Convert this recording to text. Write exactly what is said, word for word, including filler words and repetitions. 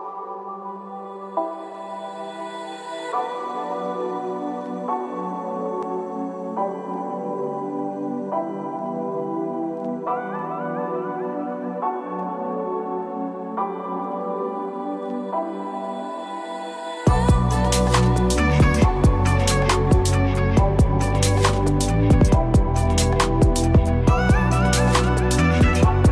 (no speech)